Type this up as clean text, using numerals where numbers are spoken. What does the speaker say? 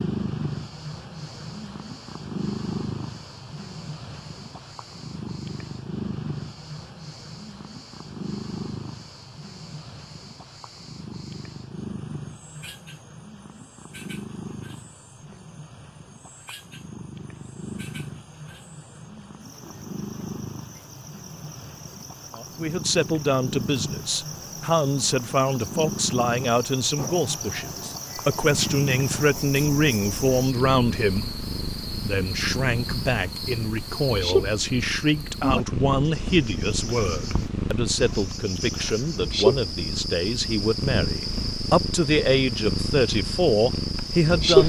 We had settled down to business. Hans had found a fox lying out in some gorse bushes. A questioning, threatening ring formed round him, then shrank back in recoil as he shrieked out one hideous word, and a settled conviction that one of these days he would marry. Up to the age of 34, he had done